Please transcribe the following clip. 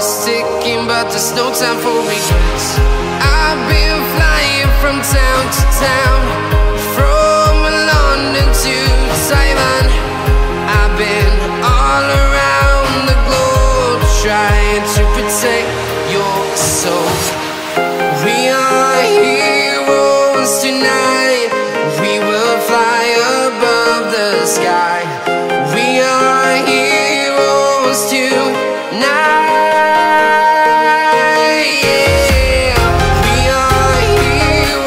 ticking, but there's no time for regrets. I've been flying from town to town, from London to Taiwan. I've been all around the globe, trying to protect your soul. We are heroes tonight, we will fly above the sky. We are heroes tonight.